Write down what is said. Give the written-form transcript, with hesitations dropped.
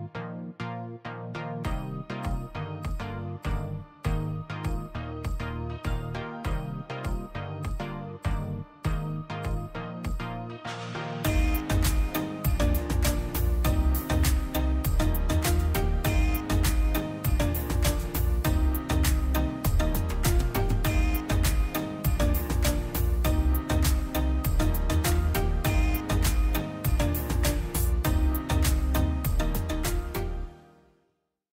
(no speech)